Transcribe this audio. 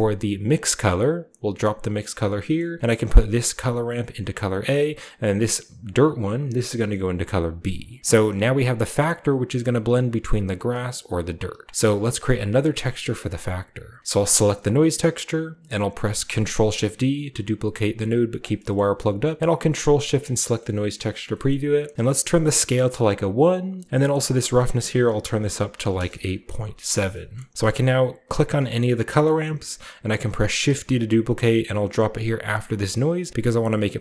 For the mix color, we'll drop the mix color here, and I can put this color ramp into color A, and this dirt one, this is going to go into color B. So now we have the factor, which is going to blend between the grass or the dirt. So let's create another texture for the factor. So I'll select the noise texture, and I'll press Ctrl-Shift-D to duplicate the node but keep the wire plugged up, and I'll Ctrl-Shift and select the noise texture to preview it. And let's turn the scale to like a 1, and then also this roughness here, I'll turn this up to like 8.7. So I can now click on any of the color ramps, and I can press Shift-D to duplicate, and I'll drop it here after this noise because I want to make it